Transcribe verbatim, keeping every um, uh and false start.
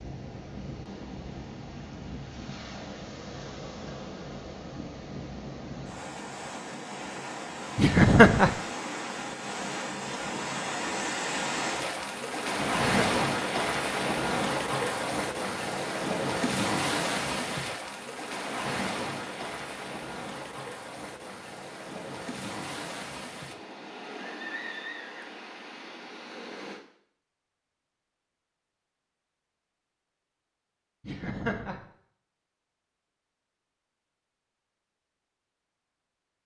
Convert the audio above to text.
(no speech)